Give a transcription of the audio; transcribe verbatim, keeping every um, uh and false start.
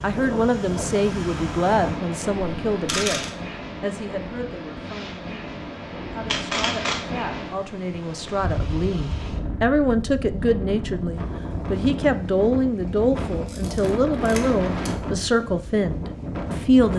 I heard one of them say he would be glad when someone killed a bear, as he had heard they were fine, having strata of fat alternating with strata of lean. Everyone took it good-naturedly, but he kept doling the doleful until little by little the circle thinned. Field